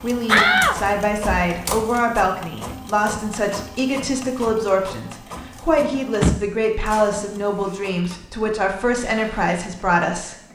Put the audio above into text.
We lean side by side over our balcony, lost in such egotistical absorptions, quite heedless of the great palace of noble dreams to which our first enterprise has brought us.